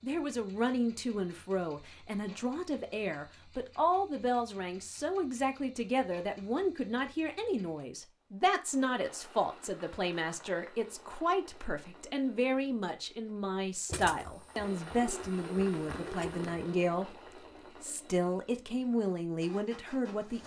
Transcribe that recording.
There was a running to and fro, and a draught of air, but all the bells rang so exactly together that one could not hear any noise. "That's not its fault," said the playmaster. "It's quite perfect, and very much in my style." "Sounds best in the greenwood," replied the nightingale. Still it came willingly when it heard what the